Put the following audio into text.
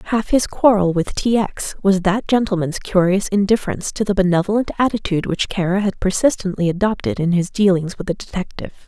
Half his quarrel with TX was that gentleman's curious indifference to the benevolent attitude which Kara had persistently adopted in his dealings with the detective.